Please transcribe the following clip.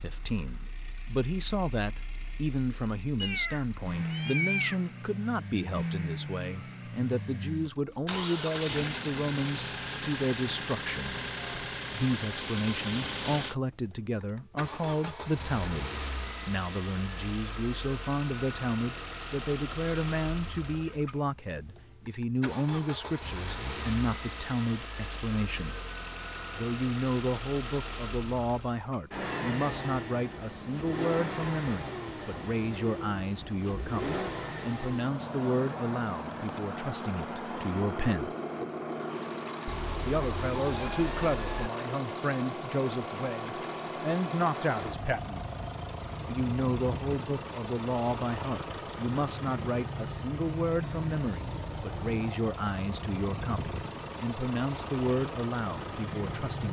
15. But he saw that, even from a human standpoint, the nation could not be helped in this way, and that the Jews would only rebel against the Romans to their destruction. These explanations, all collected together, are called the Talmud. Now the learned Jews grew so fond of their Talmud that they declared a man to be a blockhead if he knew only the Scriptures and not the Talmud explanation. Though you know the whole book of the law by heart, you must not write a single word from memory, but raise your eyes to your copy and pronounce the word aloud before trusting it to your pen. The other fellows were too clever for my young friend Joseph Wegg, and knocked out his patent. You know the whole book of the law by heart. You must not write a single word from memory, but raise your eyes to your copy and pronounce the word aloud before trusting